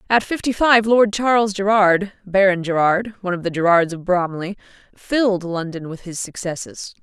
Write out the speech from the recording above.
At 55, Lord Charles Gerard, Baron Gerard, one of the Gerards of Bromley, filled London with his successes.